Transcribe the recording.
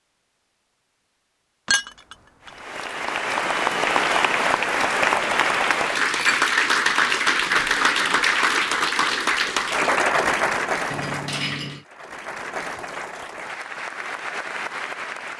(no speech)